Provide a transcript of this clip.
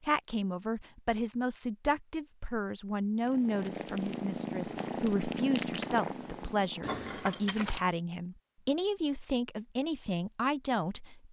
Cat came over, but his most seductive purrs won no notice from his mistress, who refused herself the pleasure of even patting him. Any of you think of anything I don't,